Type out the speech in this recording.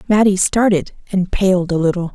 Maddie started and paled a little.